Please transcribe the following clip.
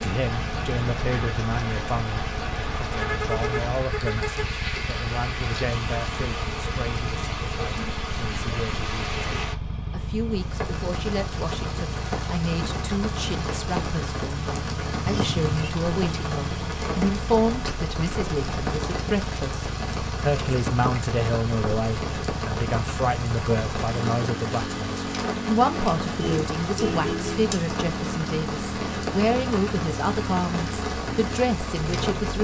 him during the period of the 9-year famine. Formerly, all affluence that the land would again bear fruit and spring was sacrificed to the severity of Ukraine. A few weeks before she left Washington, I made 2 chintz wrappers for her. I was showing them to her waiting room and informed that Mrs. Lincoln was at breakfast. Hercules mounted a hill near the lake and began frightening the birds by the noise of the rattles. In one part of the building was a wax figure of Jefferson Davis, wearing over his other garments the dress in which it was